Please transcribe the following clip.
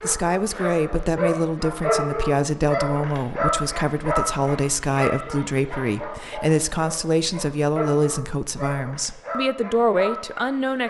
The sky was gray, but that made little difference in the Piazza del Duomo, which was covered with its holiday sky of blue drapery and its constellations of yellow lilies and coats of arms. Be at the doorway to unknown